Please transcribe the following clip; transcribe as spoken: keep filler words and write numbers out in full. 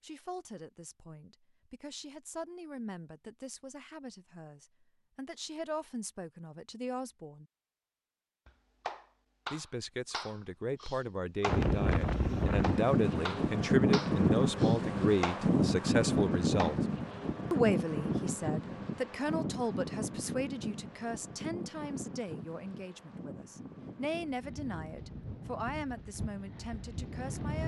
She faltered at this point because she had suddenly remembered that this was a habit of hers, and that she had often spoken of it to the Osborne. These biscuits formed a great part of our daily diet, and undoubtedly contributed in no small degree to the successful result. Waverley, he said, that Colonel Talbot has persuaded you to curse ten times a day your engagement with us. Nay, never deny it, for I am at this moment tempted to curse my own.